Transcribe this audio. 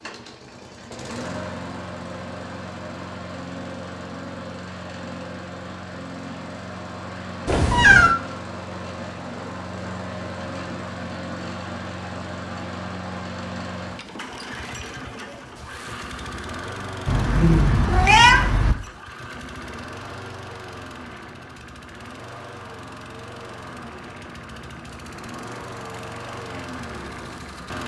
(no speech)